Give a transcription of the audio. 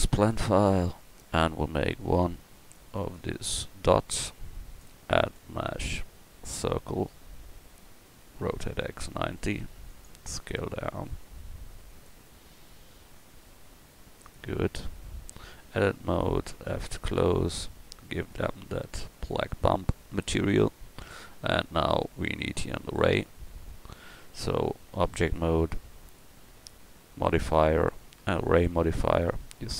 blend file, and we'll make one of these dots, add mesh, circle, rotate X 90, scale down. Good. Edit mode, F to close, give them that black bump material, and now we need here an array. So object mode, modifier, array modifier, use